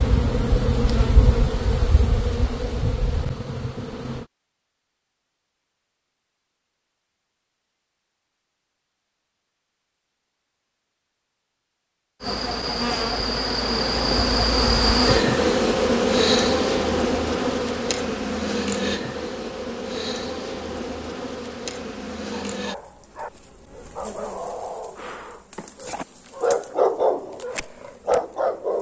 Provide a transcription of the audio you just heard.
(no speech)